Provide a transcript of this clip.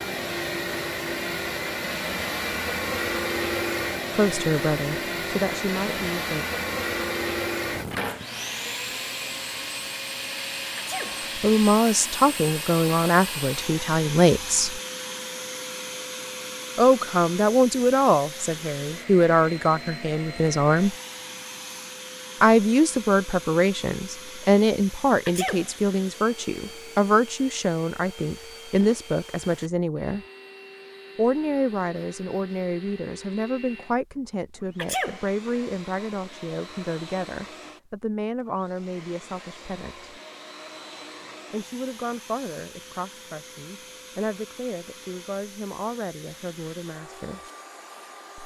Close to her brother, so that she might be with. But Mama's talking of going on afterward to the Italian lakes. "Oh, come, that won't do at all," said Harry, who had already got her hand within his arm. "I've used the word preparations, and it in part indicates Fielding's virtue, a virtue shown, I think, in this book as much as anywhere. Ordinary writers and ordinary readers have never been quite content to admit that bravery and braggadocio can go together, that the man of honor may be a selfish pedant. And she would have gone farther if cross questioned, and have declared that she regarded him already as her lord and master.